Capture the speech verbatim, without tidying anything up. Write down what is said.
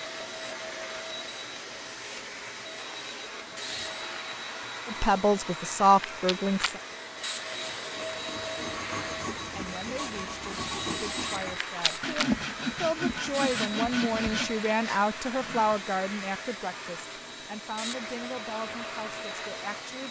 The pebbles with a soft gurgling sound. And when they reached it, the good squire said, filled with joy when one morning she ran out to her flower garden after breakfast and found the dingle bells and cowslips were actually